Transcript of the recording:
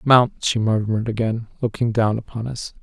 "Mount," she murmured again, looking down upon us.